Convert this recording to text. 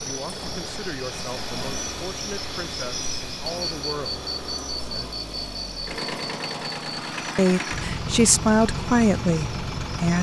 You ought to consider yourself the most fortunate princess in all the world. She smiled quietly